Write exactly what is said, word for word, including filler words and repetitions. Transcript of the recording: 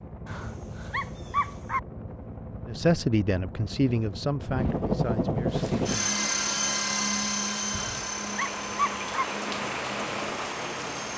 Necessity, then, of conceiving of some factor besides mere station